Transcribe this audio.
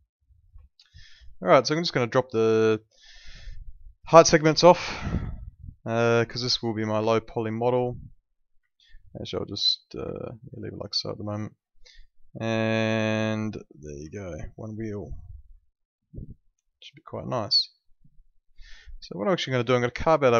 Alright, so I'm just going to drop the heart segments off because this will be my low poly model. Actually, I'll just leave it like so at the moment. And there you go, one wheel. Should be quite nice. So what I'm actually going to do, I'm going to carve out